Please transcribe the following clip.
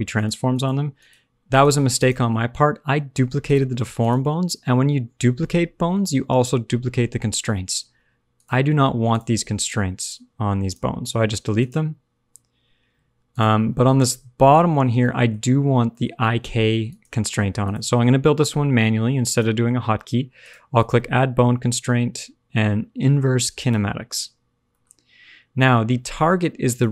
transforms on them. That was a mistake on my part. I duplicated the deform bones, and when you duplicate bones, you also duplicate the constraints. I do not want these constraints on these bones, so I just delete them. But on this bottom one here, I do want the IK constraint on it. So I'm going to build this one manually instead of doing a hotkey. I'll click Add Bone Constraint and Inverse Kinematics. Now, the target is the